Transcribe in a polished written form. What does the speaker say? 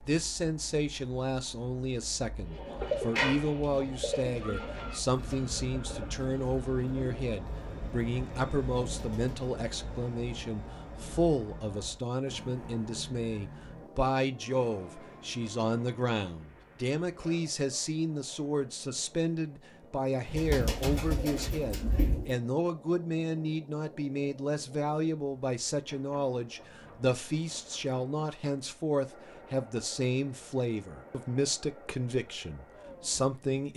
This sensation lasts only a second, for even while you stagger, something seems to turn over in your head, bringing uppermost the mental exclamation, full of astonishment and dismay, "By Jove, she's on the ground!" Damocles has seen the sword suspended by a hair over his head, and though a good man need not be made less valuable by such a knowledge, the feast shall not henceforth have the same flavor of mystic conviction. Something